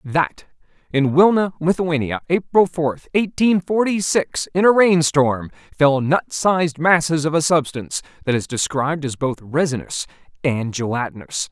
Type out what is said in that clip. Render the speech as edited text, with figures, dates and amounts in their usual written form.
That, in Wilna, Lithuania, April 4th, 1846, in a rainstorm, fell nut-sized masses of a substance that is described as both resinous and gelatinous.